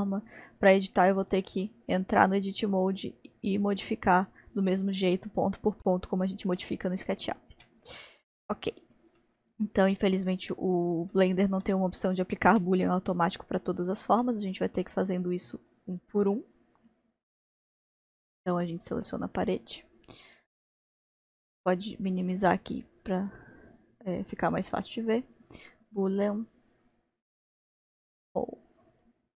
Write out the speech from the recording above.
Para editar eu vou ter que entrar no Edit Mode e modificar do mesmo jeito, ponto por ponto, como a gente modifica no SketchUp. Ok. Então, infelizmente, o Blender não tem uma opção de aplicar Boolean automático para todas as formas. A gente vai ter que ir fazendo isso um por um. Então, a gente seleciona a parede. Pode minimizar aqui para ficar mais fácil de ver. Boolean.